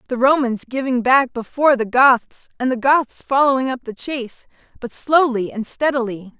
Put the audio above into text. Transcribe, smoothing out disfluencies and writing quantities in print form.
the Romans giving back before the Goths, and the Goths following up the chase, but slowly and steadily.